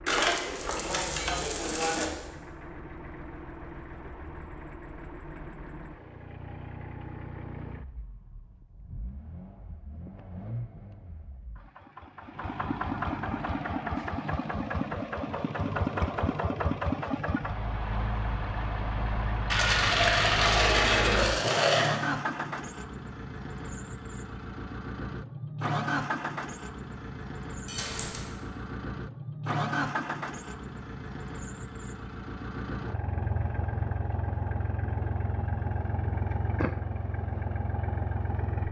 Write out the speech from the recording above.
(no speech)